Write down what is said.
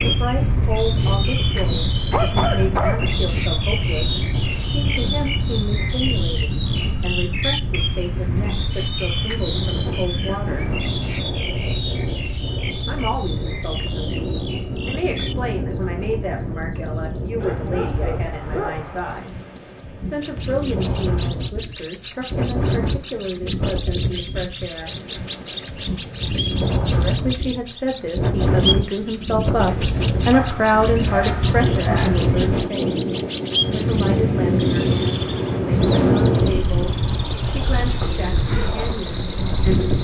Bright, cold August day, the complete aren't feel so hopeless. Seem to him keenly stimulating, and refreshed his face and neck that still tingled from the cold water. I'm always insulting a lady. I may explain that when I made that remark, Ella, you were the lady I had in my mind's eye. A sense of brilliancy in those whiskers struck him as particularly pleasant in the fresh air. Directly she had said this, he suddenly drew himself up, and a proud and hard expression came over his face. With a lighted lamp in her hand, placed it on the table, she glanced at Jack's companion, and